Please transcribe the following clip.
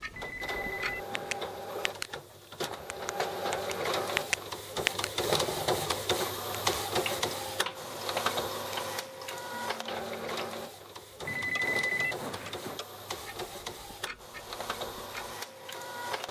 (no speech)